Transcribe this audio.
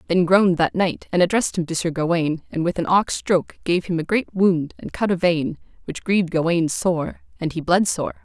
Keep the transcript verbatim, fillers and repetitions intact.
then groaned that night, and addressed him to Sir Gawain, and with an ox stroke gave him a great wound and cut a vein, which grieved Gawain sore, and he bled sore.